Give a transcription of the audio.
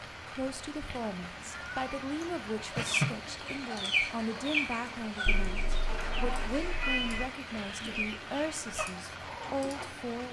close to the foremast, by the gleam of which was sketched in black on the dim background of the night, what Gwynplaine recognized to be Ursus's old fore